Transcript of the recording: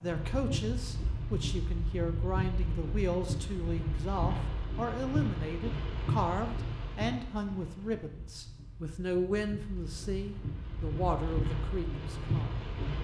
Their coaches, which you can hear grinding the wheels 2 leagues off, are illuminated, carved, and hung with ribbons. With no wind from the sea, the water of the creek was calm.